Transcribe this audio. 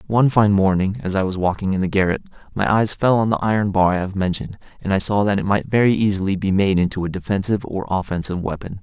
One fine morning, as I was walking in the garret, my eyes fell on the iron bar I have mentioned, and I saw that it might very easily be made into a defensive or offensive weapon.